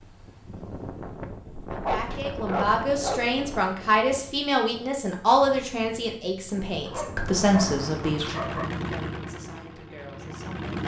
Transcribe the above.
Backache, lumbago, strains, bronchitis, female weakness, and all other transient aches and pains. The senses of these